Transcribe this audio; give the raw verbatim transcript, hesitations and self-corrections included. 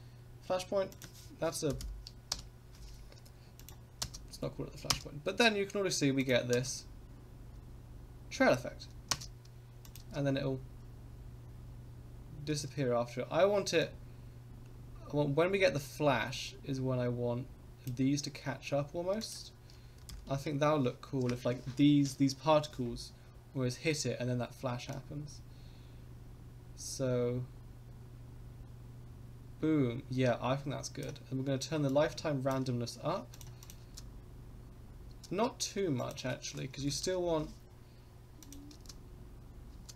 Flashpoint, that's a, it's not called it the flashpoint, but then you can already see we get this trail effect, and then it'll disappear after it. I want it, I want, when we get the flash is when I want these to catch up almost. I think that'll look cool if like these these particles always hit it and then that flash happens. So boom, yeah, I think that's good. And we're going to turn the lifetime randomness up. Not too much actually, because you still want,